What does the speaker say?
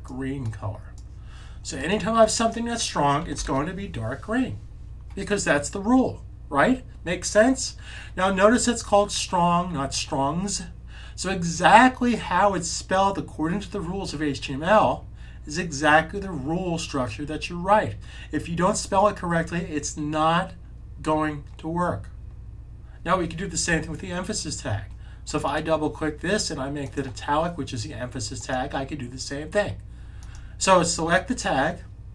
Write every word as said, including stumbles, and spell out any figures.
green color. So anytime I have something that's strong, it's going to be dark green because that's the rule, right? Makes sense? Now notice it's called strong, not strongs. So exactly how it's spelled according to the rules of H T M L is exactly the rule structure that you write. If you don't spell it correctly, it's not going to work. Now we can do the same thing with the emphasis tag. So if I double click this and I make that italic, which is the emphasis tag, I can do the same thing. So select the tag,